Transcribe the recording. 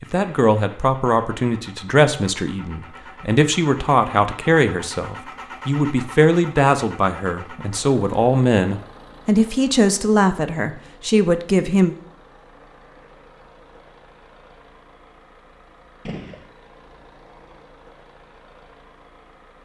If that girl had proper opportunity to dress, Mr. Eden, and if she were taught how to carry herself, you would be fairly dazzled by her, and so would all men. And if he chose to laugh at her, she would give him...